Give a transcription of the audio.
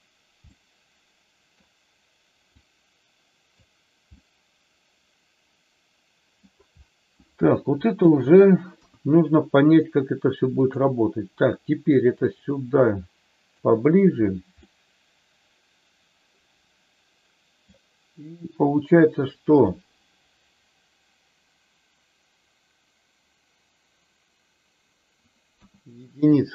Так, вот это уже нужно понять, как это все будет работать. Так, теперь это сюда поближе. И получается, что единица